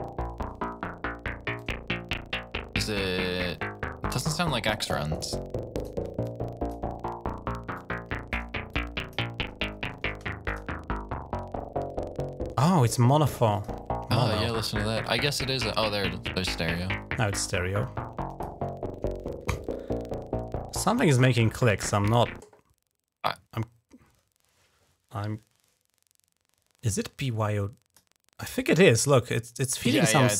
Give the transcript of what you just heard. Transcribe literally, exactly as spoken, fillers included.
Is it... It doesn't sound like X runs. Oh, it's monophone. Oh, mono. Yeah, listen to that. I guess it is. A, oh, there it is. There's stereo. Now it's stereo. Something is making clicks. I'm not... I, I'm... I'm... Is it B Y O? I think it is. Look, it's it's feeding yeah, some yeah, it's